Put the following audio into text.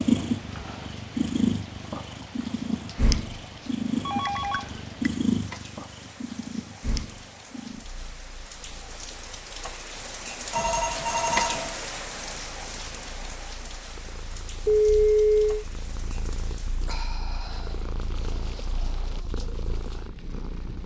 (no speech)